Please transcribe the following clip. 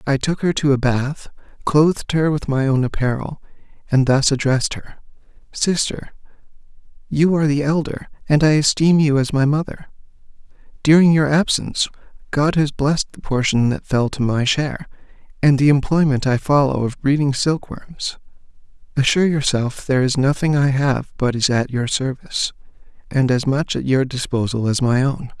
I took her to a bath, clothed her with my own apparel, and thus addressed her. Sister, you are the elder, and I esteem you as my mother. During your absence, God has blessed the portion that fell to my share, and the employment I follow of breeding silkworms. Assure yourself there is nothing I have but is at your service, and as much at your disposal as my own.